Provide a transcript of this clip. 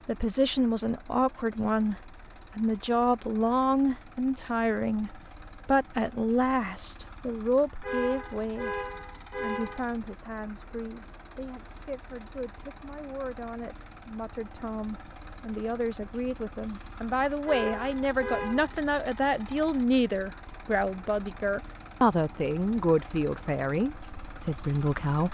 The position was an awkward one, and the job long and tiring. But at last the rope gave way, and he found his hands free. "They have spit for good, take my word on it," muttered Tom, and the others agreed with him. "And by the way, I never got nothing out of that deal neither," growled Bodyger. "Other thing, good field fairy," said Brindle Cow.